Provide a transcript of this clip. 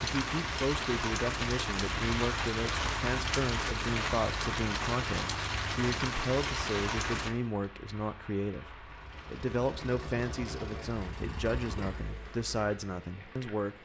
If you keep closely to the definition that dreamwork denotes the transference of dream thoughts to dream content, then you're compelled to say that the dream work is not creative. It develops no fancies of its own. It judges nothing, decides nothing. Work